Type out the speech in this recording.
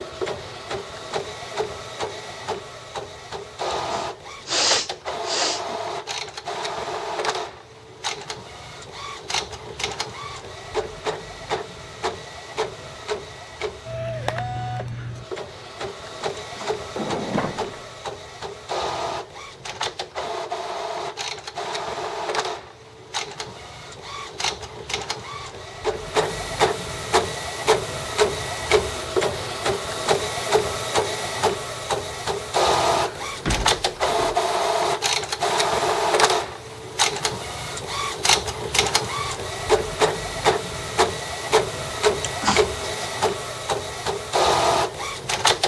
(no speech)